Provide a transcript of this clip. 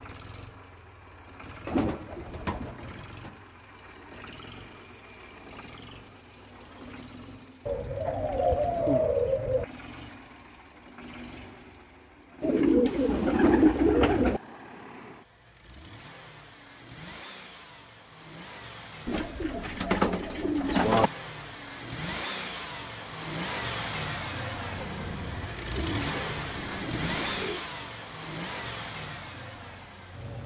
(no speech)